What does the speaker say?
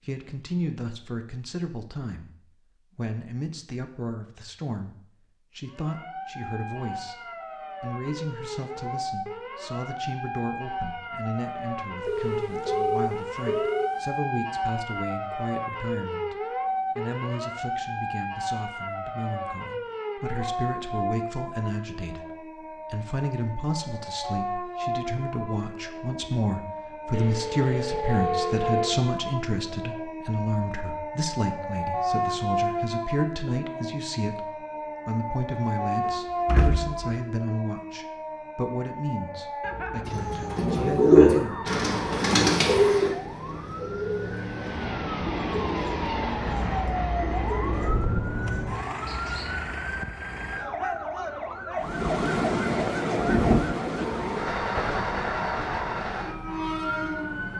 He had continued thus for a considerable time, when, amidst the uproar of the storm, she thought she heard a voice, and, raising herself to listen, saw the chamber door open, and Annette enter with a countenance of wild affright. Several weeks passed away in quiet retirement, and Emily's affliction began to soften into melancholy, but her spirits were wakeful and agitated, and finding it impossible to sleep, she determined to watch once more for the mysterious appearance that had so much interested and alarmed her. "This light, lady," said the soldier, "has appeared tonight as you see it, on the point of my lance, ever since I have been on watch. But what it means, I cannot tell.